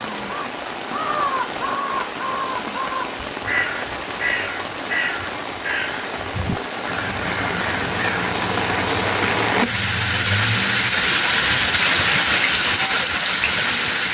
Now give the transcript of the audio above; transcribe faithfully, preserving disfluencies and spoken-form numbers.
(no speech)